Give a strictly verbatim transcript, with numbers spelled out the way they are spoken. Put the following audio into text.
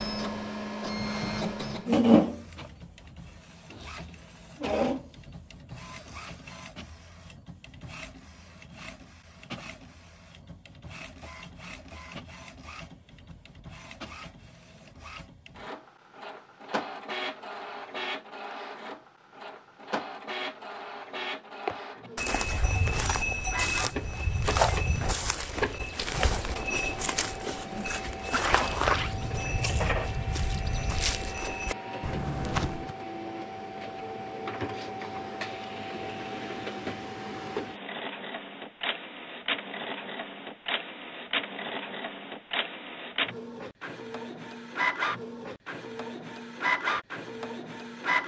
(no speech)